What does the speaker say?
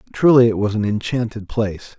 Truly it was an enchanted place.